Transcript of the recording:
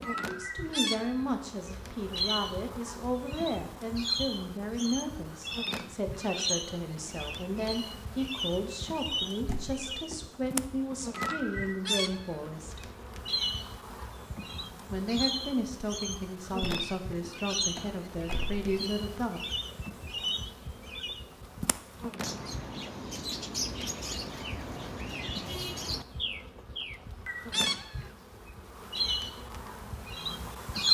What looks to me very much as if Peter Rabbit is over there and feeling very nervous, said Tetra to himself, and then he called sharply just as when he was free in the rainforest. When they had finished talking, King Solomon softly stroked the head of their pretty little dog.